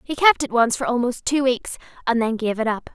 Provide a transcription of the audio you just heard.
He kept it once for almost 2 weeks and then gave it up.